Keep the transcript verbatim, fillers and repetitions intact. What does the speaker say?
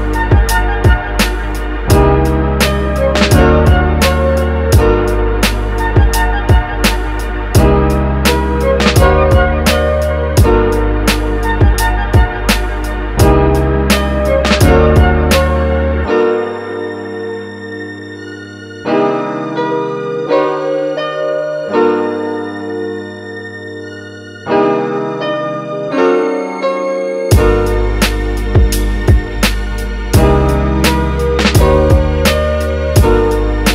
(no speech)